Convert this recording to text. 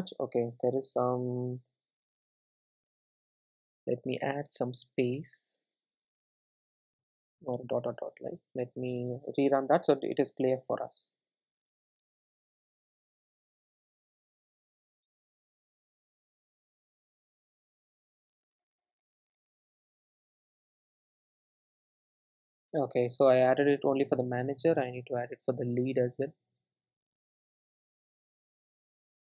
Okay, there is some. Let me add some space or dot dot dot. Like, let me rerun that so it is clear for us. Okay, so I added it only for the manager. I need to add it for the lead as well.